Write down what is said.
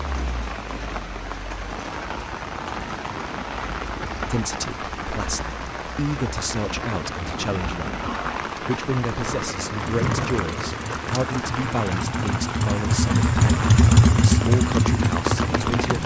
Intensity, placid, eager to slouch out and to challenge life, which Bingo possesses some great joys, hardly to be balanced against the final sum of 10, a small country house 20 or